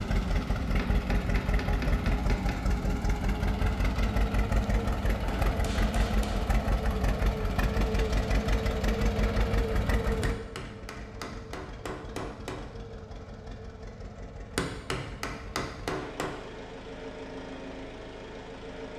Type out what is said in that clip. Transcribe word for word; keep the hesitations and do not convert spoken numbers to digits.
(no speech)